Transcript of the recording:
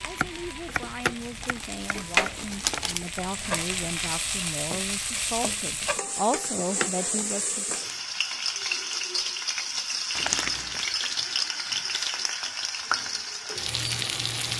I believe that Brian was his aunt walking on the balcony when Dr. Moore was assaulted. Also, that he was